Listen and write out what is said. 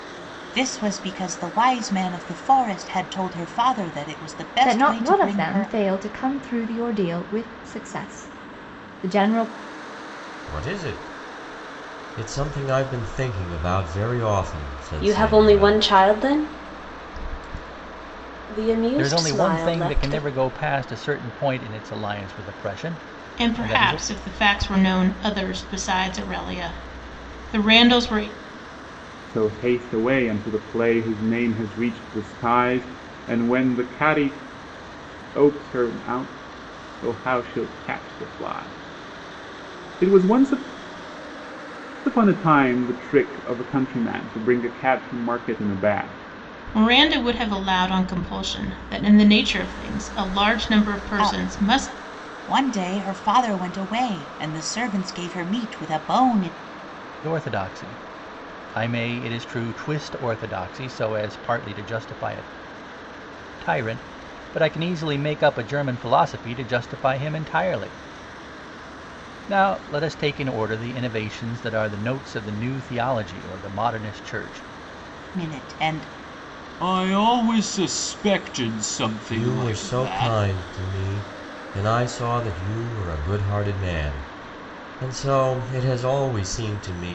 This was because the wise man of the forest had told her father that it was the best way to bring her... That not one of them failed to come through the ordeal with success. The general... What is it? It's something I've been thinking about very often. You have only one child, then? The amused There's only one thing that can never go past a certain point in its alliance with oppression. And perhaps, if the facts were known, others besides Aurelia. The Randalls were... So haste away unto the play whose name has reached the skies, and when the caddy opes her mouth, oh how she'll catch the fly. It was once upon a time the trick of a countryman to bring a cat to market in a bag. Miranda would have allowed on compulsion that in the nature of things, a large number of persons must... One day her father went away, and the servants gave her meat with a bone in... Orthodoxy. I may, it is true, twist orthodoxy so as partly to justify a tyrant, but I can easily make up a German philosophy to justify him entirely. Now, let us take in order the innovations that are the notes of the new theology or the modernist church. And I always suspected something like that. You were so kind to me, and I saw that you were a good-hearted man. And so it has always seemed to me